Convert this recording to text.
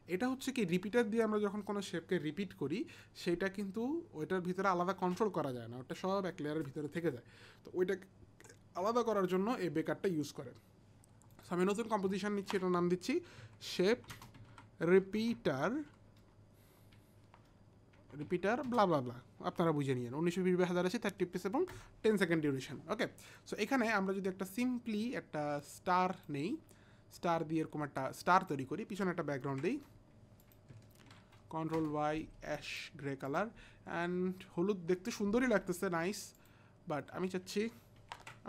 এটা হচ্ছে কি রিপিটার দিয়ে আমরা যখন কোনো শেপকে রিপিট করি সেটা কিন্তু ওইটার ভিতরে আলাদা কন্ট্রোল করা যায় না, ওটা সব এক লেয়ারের ভিতরে থেকে যায়। তো ওইটা আলাদা করার জন্য এই বেকারটা ইউজ করে। আমি নতুন কম্পোজিশন নিচ্ছি, এটার নাম দিচ্ছি শেপ রিপিটার ব্লা ব্লা ব্লা, আপনারা বুঝে নিয়েন। 1920/1000 আছে 30 fps এবং 10 সেকেন্ড ডিউরেশন। ওকে, সো এখানে আমরা যদি একটা সিম্পলি একটা স্টার নেই, স্টার দিয়ে এরকম একটা স্টার তৈরি করি, পিছনে একটা ব্যাকগ্রাউন্ড দিই, Ctrl+Y ash grey colour and হলুদ, দেখতে সুন্দরই লাগতেছে, নাইস, বাট আমি চাচ্ছি